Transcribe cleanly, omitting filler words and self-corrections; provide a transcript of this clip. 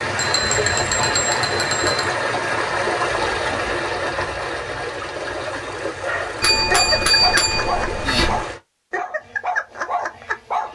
(no speech)